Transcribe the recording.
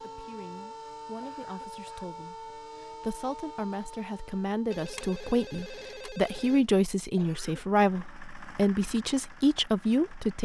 Appearing, one of the officers told him, "The Sultan our master hath commanded us to acquaint you that he rejoices in your safe arrival, and beseeches each of you to take